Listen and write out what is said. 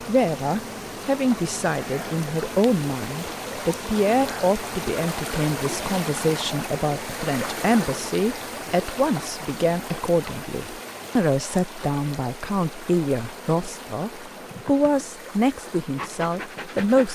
Vera, having decided in her own mind that Pierre ought to be entertained with conversation about the French embassy, at once began accordingly. Pierre sat down by Count Ilya Rostov, who was, next to himself, the most